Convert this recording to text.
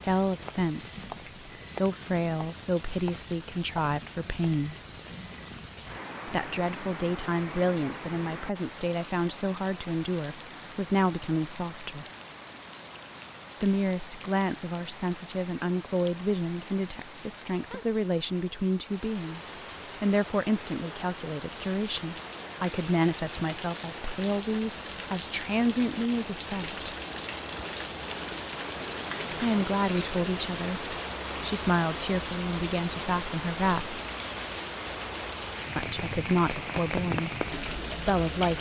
spell of sense, so frail, so piteously contrived for pain. That dreadful daytime brilliance that in my present state I found so hard to endure was now becoming softer. The merest glance of our sensitive and uncloyed vision can detect the strength of the relation between two beings, and therefore instantly calculate its duration. I could manifest myself as palely, as transiently as a fact. I am glad we told each other. She smiled tearfully and began to fasten her wrap. Much I could not have forborne. The spell of life